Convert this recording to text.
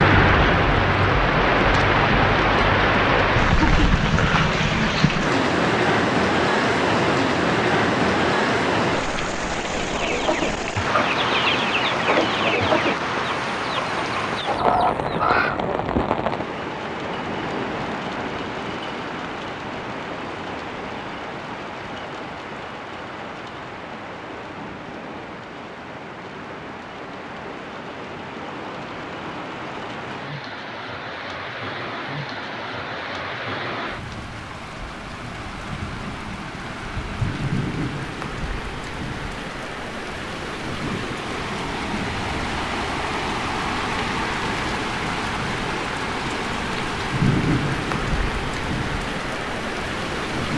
(no speech)